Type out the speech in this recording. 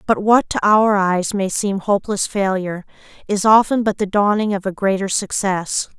But what to our eyes may seem hopeless failure is often but the dawning of a greater success.